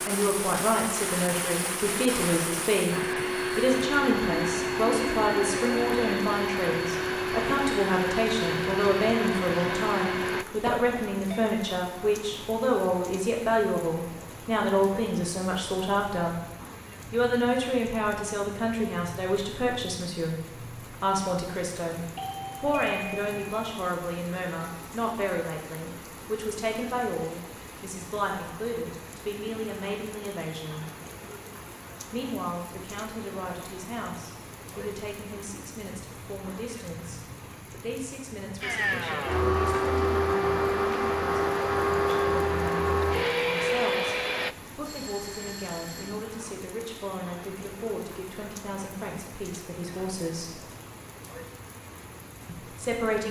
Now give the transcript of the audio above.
And you are quite right, said the notary, who feared to lose his fee. It is a charming place, well supplied with spring water and fine trees, a comfortable habitation, although abandoned for a long time, without reckoning the furniture, which, although old, is yet valuable, now that old things are so much sought after. You are the notary empowered to sell the country house that I wish to purchase, monsieur? Asked Monte Cristo. Poor Anne could only blush horribly and murmur, not very lately, which was taken by all, Mrs. Blythe included, to be merely a maidenly evasion. Meanwhile, the Count had arrived at his house. It had taken him 6 minutes to perform the distance, but these 6 minutes were sufficient to reduce themselves, put the horses in a gallop in order to see the rich foreigner who could afford to give 20,000 francs apiece for his horses. Separating